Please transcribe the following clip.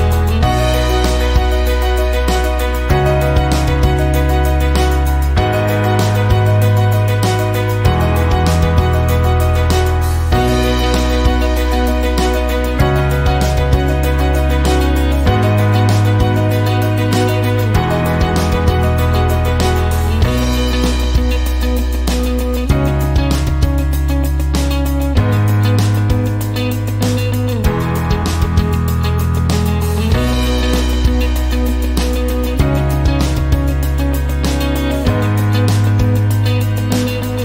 (no speech)